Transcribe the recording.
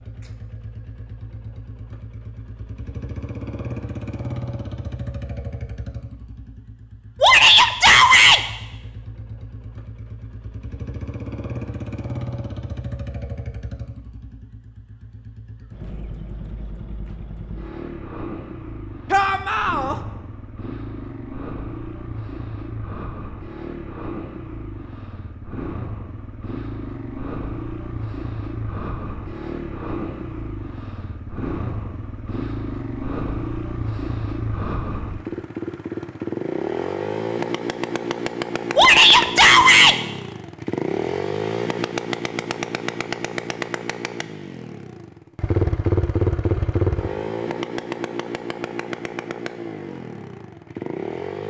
What are you doing? Come on! What are you doing?